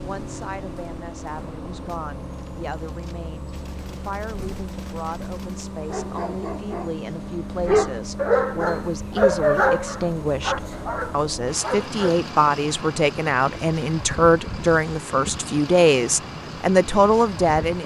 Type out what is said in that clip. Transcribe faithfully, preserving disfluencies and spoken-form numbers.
One side of Van Ness Avenue was gone, the other remained. Fire leaving the broad open space only feebly in a few places, where it was easily extinguished. Houses, fifty-eight bodies were taken out and interred during the first few days, and the total of dead and